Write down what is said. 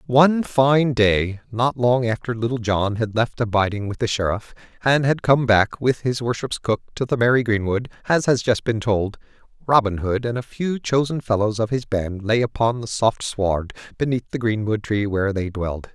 One fine day, not long after Little John had left abiding with the sheriff, and had come back with his worship's cook to the merry greenwood, as has just been told, Robin Hood and a few chosen fellows of his band lay upon the soft sward beneath the greenwood tree where they dwelled.